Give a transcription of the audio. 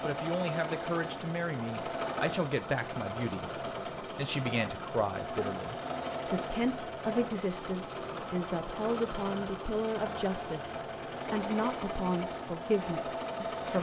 but if you only have the courage to marry me, I shall get back my beauty. And she began to cry bitterly. The tent of existence is upheld upon the pillar of justice, and not upon forgiveness.